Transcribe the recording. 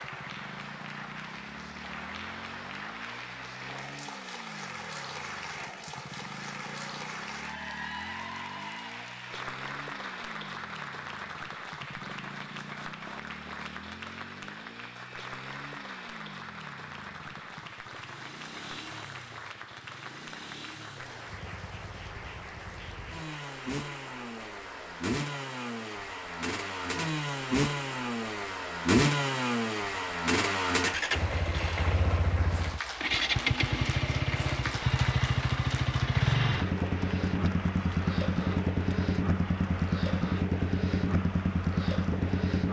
(no speech)